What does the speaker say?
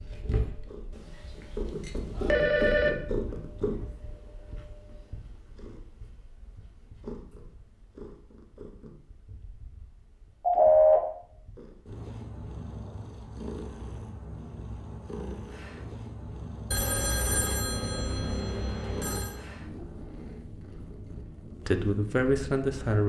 To do the very slender side